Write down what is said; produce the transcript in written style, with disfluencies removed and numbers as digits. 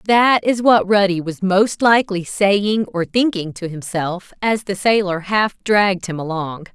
That is what Ruddy was most likely saying or thinking to himself as the sailor half dragged him along.